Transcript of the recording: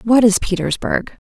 What is Petersburg?